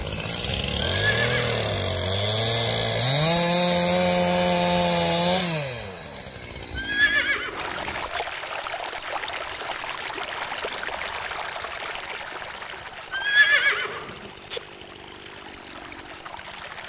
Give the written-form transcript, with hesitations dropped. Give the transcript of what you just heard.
(no speech)